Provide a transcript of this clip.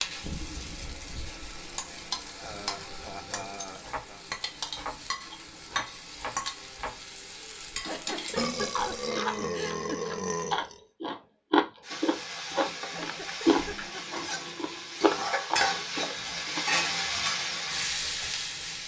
(no speech)